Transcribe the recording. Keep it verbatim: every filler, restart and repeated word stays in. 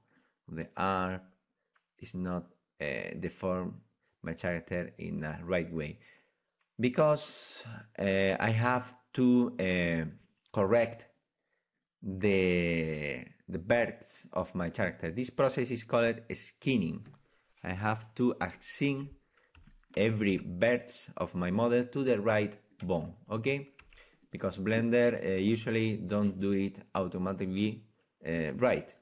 the arm is not uh, deform my character in a right way, because uh, I have to uh, correct the the births of my character. This process is called skinning. I have to assign every birth of my model to the right bone, okay? Because Blender uh, usually don't do it automatically uh, right.